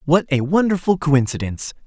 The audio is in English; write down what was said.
What a wonderful coincidence!